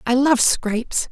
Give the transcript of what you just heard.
I love scrapes.